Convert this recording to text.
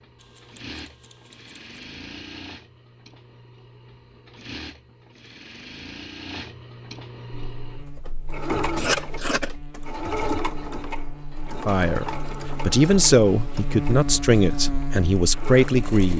Fire. But even so, he could not string it, and he was greatly grieved.